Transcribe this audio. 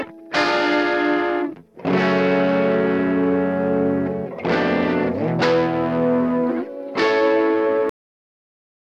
(no speech)